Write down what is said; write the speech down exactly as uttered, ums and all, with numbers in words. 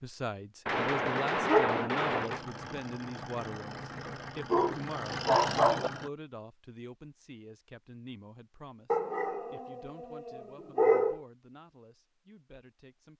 Besides, it was the last day the Nautilus would spend in these waterways. If tomorrow it floated off to the open sea as Captain Nemo had promised. If you don't want to welcome them aboard the Nautilus, you'd better take some